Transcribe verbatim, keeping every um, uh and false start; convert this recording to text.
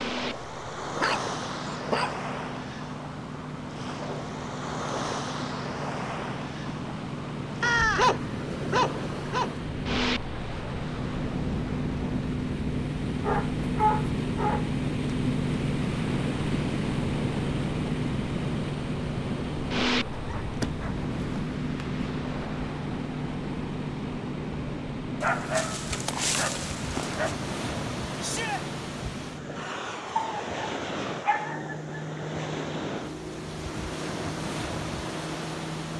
(no speech)